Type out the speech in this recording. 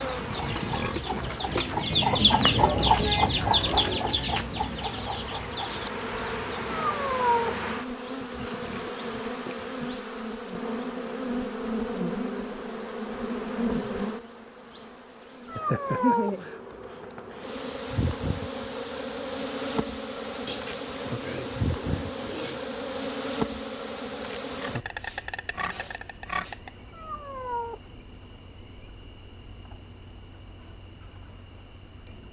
(no speech)